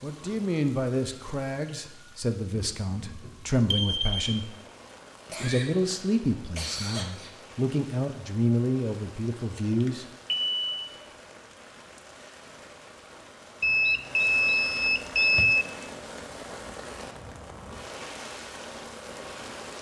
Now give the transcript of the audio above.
"What do you mean by this, Craggs?" said the Viscount, trembling with passion. It was a little sleepy place now, looking out dreamily over beautiful views.